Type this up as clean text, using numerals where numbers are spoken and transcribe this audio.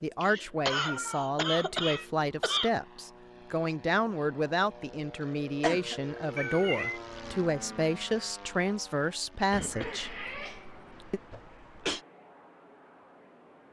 The archway he saw led to a flight of steps, going downward without the intermediation of a door, to a spacious transverse passage.